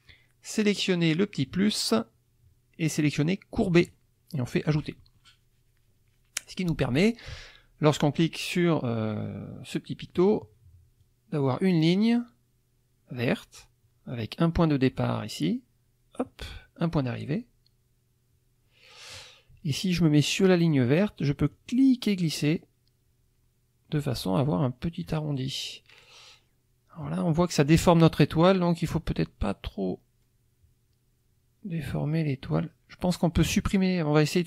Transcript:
sélectionner le petit plus et sélectionner courber. Et on fait ajouter. Ce qui nous permet, lorsqu'on clique sur ce petit picto, d'avoir une ligne verte avec un point de départ ici, hop, un point d'arrivée. Et si je me mets sur la ligne verte, je peux cliquer, glisser, de façon à avoir un petit arrondi. Alors là, on voit que ça déforme notre étoile, donc il faut peut-être pas trop déformer l'étoile. Je pense qu'on peut supprimer, on va essayer